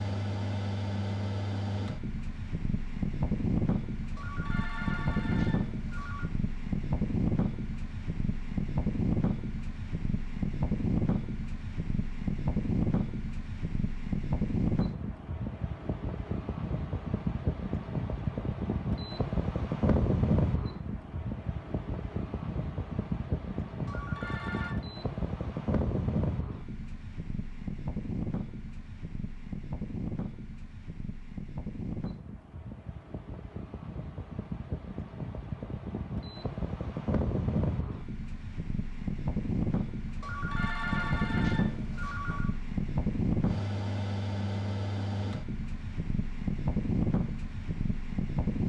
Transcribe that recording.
(no speech)